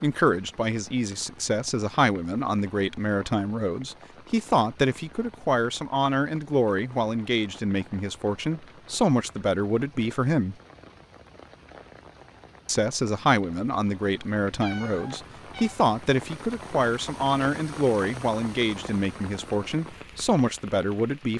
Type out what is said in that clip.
Encouraged by his easy success as a highwayman on the great maritime roads, he thought that if he could acquire some honor and glory while engaged in making his fortune, so much the better would it be for him. Success as a highwayman on the great maritime roads, he thought that if he could acquire some honor and glory while engaged in making his fortune, so much the better would it be